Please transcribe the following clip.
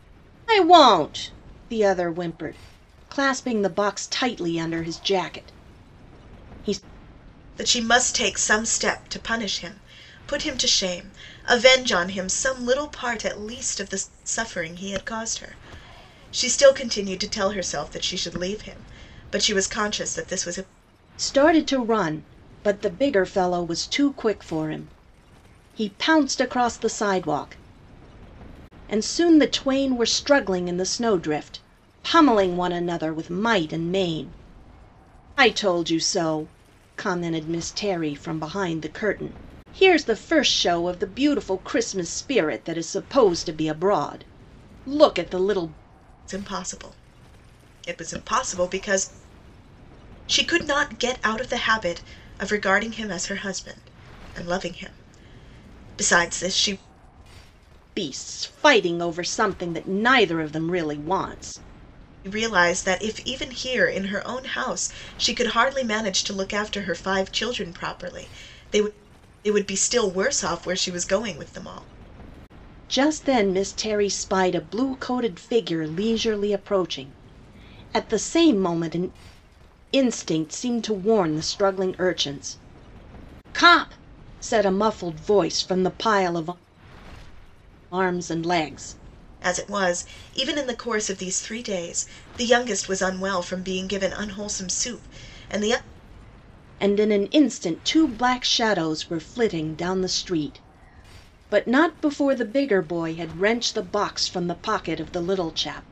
"I won't," the other whimpered, clasping the box tightly under his jacket. He saw that she must take some step to punish him, put him to shame, avenge on him some little part at least of the suffering he had caused her. She still continued to tell herself that she should leave him, but she was conscious that this was started to run, but the bigger fellow was too quick for him. He pounced across the sidewalk, and soon the twain were struggling in the snowdrift, pummeling one another with might and main. "I told you so," commented Miss Terry from behind the curtain. "Here's the first show of the beautiful Christmas spirit that is supposed to be abroad. Look at the little—" It's impossible. It was impossible because she could not get out of the habit of regarding him as her husband and loving him. Besides this, beasts fighting over something that neither of them really wants. She realized that if even here in her own house she could hardly manage to look after her 5 children properly, they would be still worse off where she was going with them all. Just then Miss Terry spied a blue-coated figure leisurely approaching. At the same moment an instinct seemed to warn the struggling urchins. "Cop!" said a muffled voice from the pile of arms and legs. As it was, even in the course of these 3 days, the youngest was unwell from being given unwholesome soup, and in an instant 2 black shadows were flitting down the street. But not before the bigger boy had wrenched the box from the pocket of the little chap.